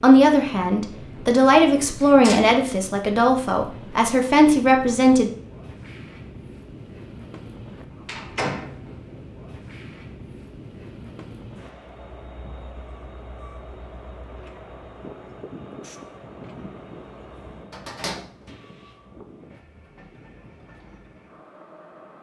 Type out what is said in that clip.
On the other hand, the delight of exploring an edifice like Udolpho, as her fancy represented